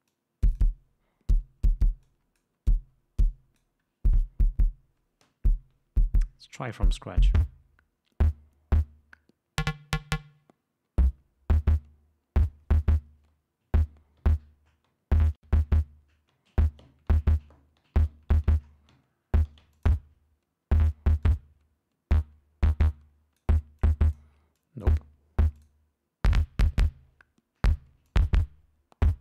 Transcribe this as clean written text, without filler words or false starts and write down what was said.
Let's try from scratch. Nope.